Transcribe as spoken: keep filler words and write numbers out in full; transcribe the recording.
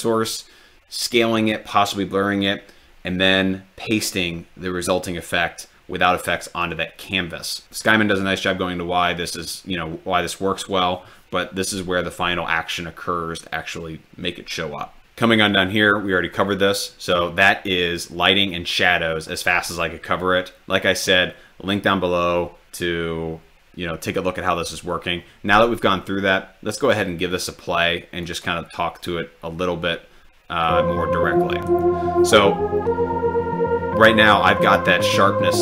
source, scaling it, possibly blurring it, and then pasting the resulting effect without effects onto that canvas. Skyman does a nice job going into why this is, you know, why this works well, but this is where the final action occurs to actually make it show up. Coming on down here, we already covered this. So that is lighting and shadows as fast as I could cover it. Like I said, link down below to, you know, take a look at how this is working. Now that we've gone through that, let's go ahead and give this a play and just kind of talk to it a little bit uh, more directly. So right now I've got that sharpness